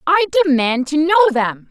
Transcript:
I demand to know them!